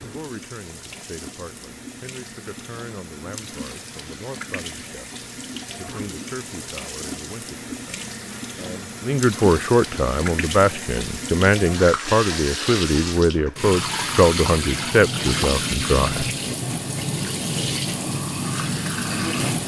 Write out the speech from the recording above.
Before returning to the state apartment, Henry took a turn on the ramparts on the north side of the castle, between the Curfew Tower and the Winchester Tower, and lingered for a short time on the bastion, commanding that part of the acclivity where the approach called the 100 Steps is now contrived.